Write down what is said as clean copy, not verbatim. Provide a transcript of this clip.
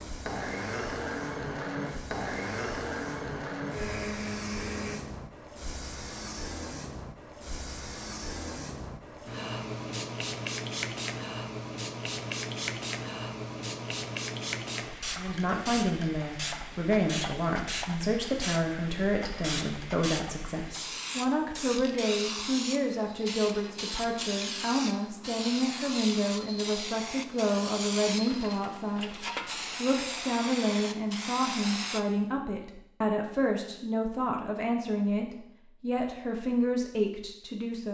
And not finding him there, were very much alarmed, and searched the tower from turret to dungeon, but without success. One October day, 2 years after Gilbert's departure, Alma, standing at her window in the reflected glow of the red maple outside, looked down the lane and saw him striding up it. Had at first no thought of answering it, yet her fingers ached to do so.